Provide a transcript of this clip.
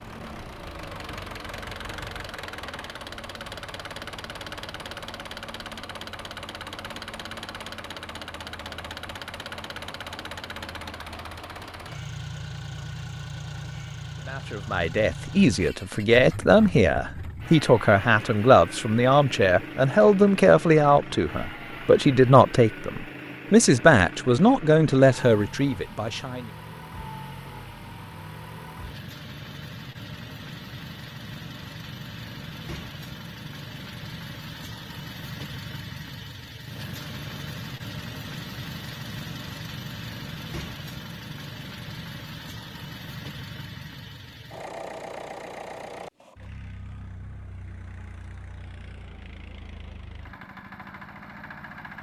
Matter of my death easier to forget than here. He took her hat and gloves from the armchair and held them carefully out to her, but she did not take them. Mrs. Batch was not going to let her retrieve it by shining.